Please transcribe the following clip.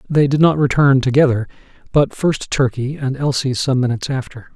They did not return together, but first Turkey and Elsie some minutes after.